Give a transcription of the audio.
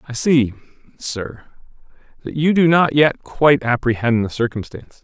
I see, sir, that you do not yet quite apprehend the circumstance.